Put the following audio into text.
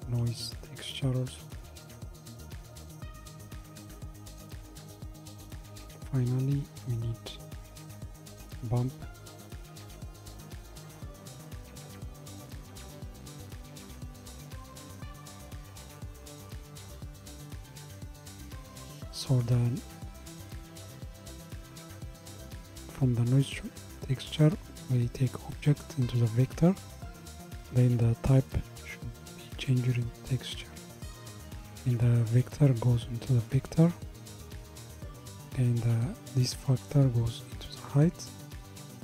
noise texture also. Finally, we need bump. So then from the noise texture we take object into the vector, then the type should be changed in texture, and the vector goes into the vector, and this factor goes into the height,